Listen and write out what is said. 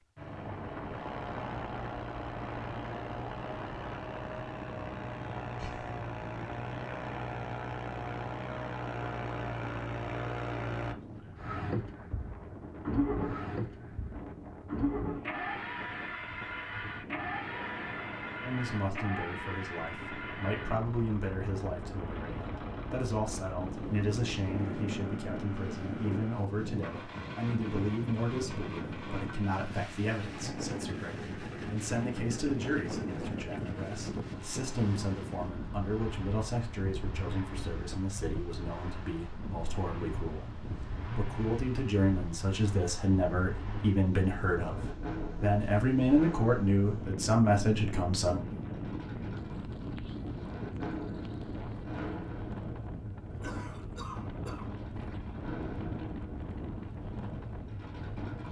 And this must endure for his life. Might probably embitter his life to the very end. That is all settled, and it is a shame that he should be kept in prison, even over today. I neither believe nor disbelieve, but it cannot affect the evidence, said Sir Gregory. Then send the case to the jury, said Mr. Chapman-Press. The system, said the foreman, under which Middlesex juries were chosen for service in the city was known to be most horribly cruel. But cruelty to jurymen such as this had never even been heard of. Then every man in the court knew that some message had come suddenly.